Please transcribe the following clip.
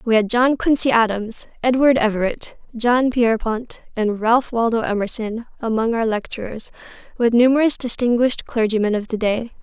We had John Quincy Adams, Edward Everett, John Pierpont, and Ralph Waldo Emerson among our lecturers, with numerous distinguished clergymen of the day.